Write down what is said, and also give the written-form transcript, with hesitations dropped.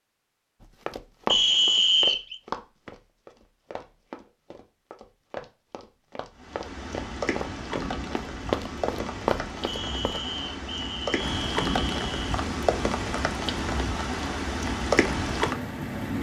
(no speech)